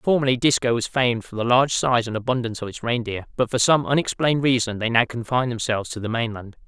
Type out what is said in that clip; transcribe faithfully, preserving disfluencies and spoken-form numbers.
Formerly, Disco was famed for the large size and abundance of its reindeer, but for some unexplained reason they now confine themselves to the mainland.